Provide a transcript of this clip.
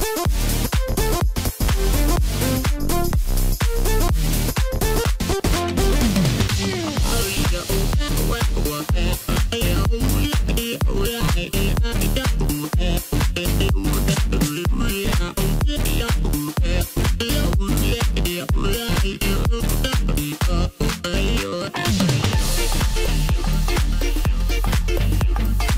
(no speech)